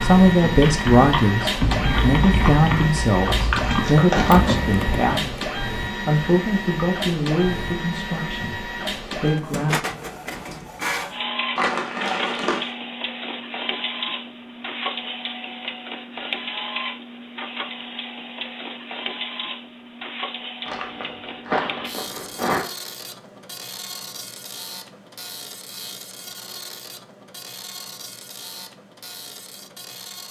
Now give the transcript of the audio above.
Some of our best writers never found themselves, never touched their power, until they forgot the rules for construction, their grammar.